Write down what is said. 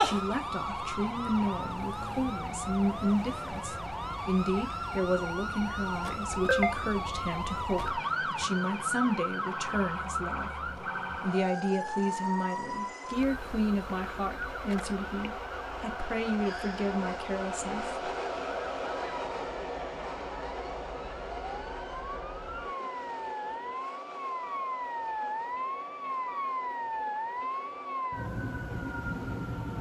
She left off treating the gnome with coldness and indifference. Indeed, there was a look in her eyes which encouraged him to hope that she might someday return his love. And the idea pleased him mightily. "Dear queen of my heart," answered he, "I pray you to forgive my carelessness.